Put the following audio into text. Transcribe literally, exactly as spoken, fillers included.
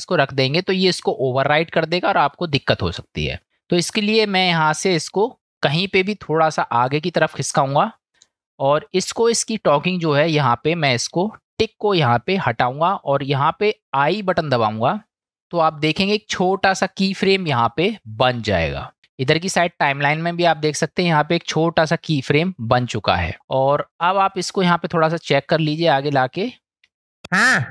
इसको रख देंगे तो ये इसको ओवरराइट कर देगा और आपको दिक्कत हो सकती है। तो इसके लिए मैं यहाँ से इसको कहीं पे भी थोड़ा सा आगे की तरफ खिसकाऊंगा और इसको इसकी टॉकिंग जो है यहाँ पे मैं इसको टिक को यहाँ पे हटाऊंगा और यहाँ पे आई बटन दबाऊंगा तो आप देखेंगे एक छोटा सा की फ्रेम यहाँ पे बन जाएगा। इधर की साइड टाइमलाइन में भी आप देख सकते हैं यहाँ पे एक छोटा सा की फ्रेम बन चुका है। और अब आप इसको यहाँ पे थोड़ा सा चेक कर लीजिए आगे लाके। हाँ